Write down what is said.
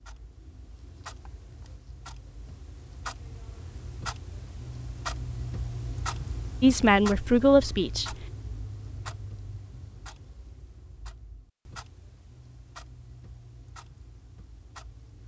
These men were frugal of speech.